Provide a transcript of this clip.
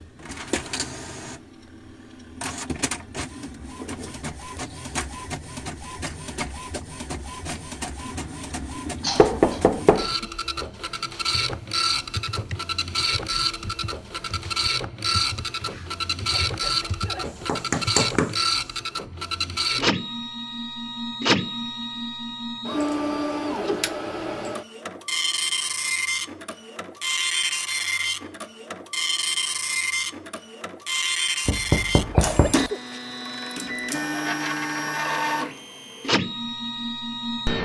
(no speech)